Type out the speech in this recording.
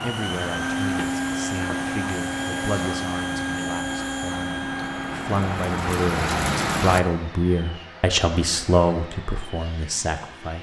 Everywhere I turned it was the same figure, the bloodless arms of my last form, flung by the murderer on its bridal bier. I shall be slow to perform this sacrifice.